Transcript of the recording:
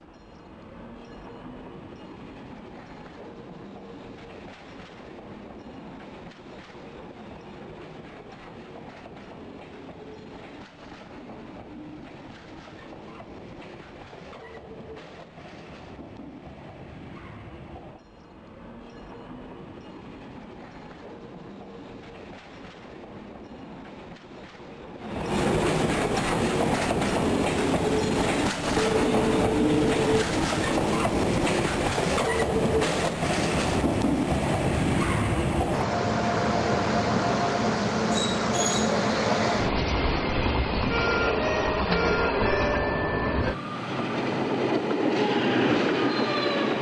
(no speech)